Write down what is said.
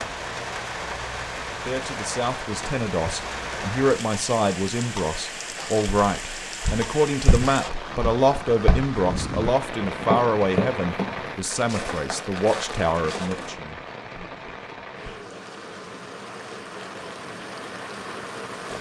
There to the south was Tenedos, and here at my side was Imbros, all right, and according to the map, but aloft over Imbros, aloft in a faraway heaven, was Samothrace, the watchtower of Neptune.